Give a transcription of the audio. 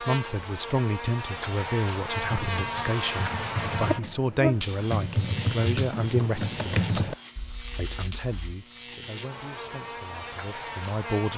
Mumford was strongly tempted to reveal what had happened at the station, but he saw danger alike in disclosure and in reticence. Wait and tell you that they won't be responsible afterwards for my bored